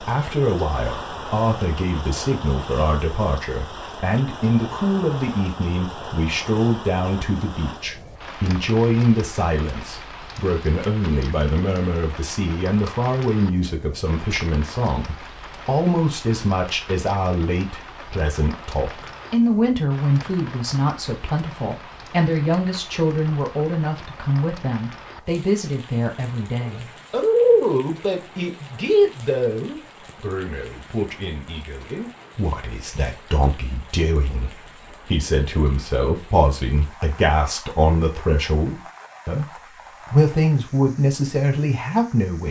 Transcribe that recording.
After a while Arthur gave the signal for our departure, and in the cool of the evening we strolled down to the beach, enjoying the silence, broken only by the murmur of the sea and the faraway music of some fisherman's song, almost as much as our late pleasant talk. In the winter, when food was not so plentiful, and their youngest children were old enough to come with them, they visited there every day. "Oh, but it did, though," Bruno put in eagerly. "What is that donkey doing?" he said to himself, pausing, aghast, on the threshold. "Where things would necessarily have no way